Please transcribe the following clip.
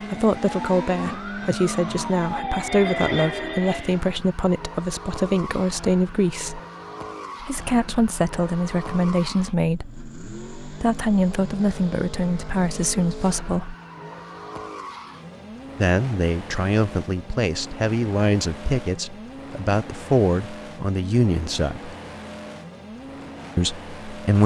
I thought little Colbert, as you said just now, had passed over that love and left the impression upon it of a spot of ink or a stain of grease. His catch once settled and his recommendations made, D'Artagnan thought of nothing but returning to Paris as soon as possible. Then they triumphantly placed heavy lines of pickets about the ford on the Union side. And